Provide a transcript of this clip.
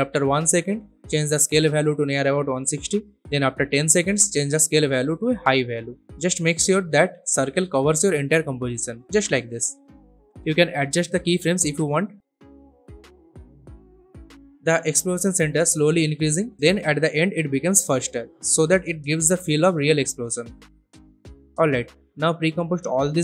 After 1 second, change the scale value to near about 160. Then after 10 seconds, change the scale value to a high value. Just make sure that circle covers your entire composition, just like this. You can adjust the keyframes if you want. The explosion center slowly increasing, then at the end it becomes faster, so that it gives the feel of real explosion. Alright, now pre-composed all these